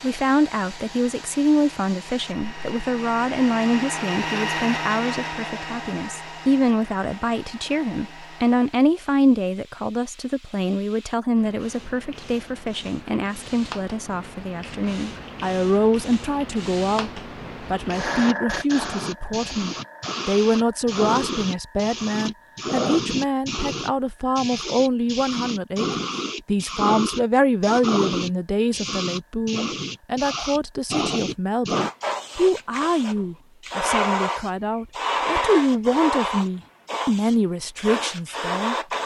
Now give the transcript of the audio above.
We found out that he was exceedingly fond of fishing, that with a rod and line in his hand he would spend hours of perfect happiness, even without a bite to cheer him. And on any fine day that called us to the plain, we would tell him that it was a perfect day for fishing, and ask him to let us off for the afternoon. I arose and tried to go out, but my feet refused to support me. They were not so grasping as Batman, and each man pegged out a farm of only 100 acres. These farms were very valuable in the days of the late boom, and I called the city of Melbourne. "Who are you?" I suddenly cried out. "What do you want of me?" Many restrictions there.